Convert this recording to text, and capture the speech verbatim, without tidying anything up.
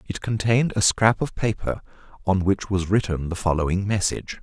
It contained a scrap of paper on which was written the following message.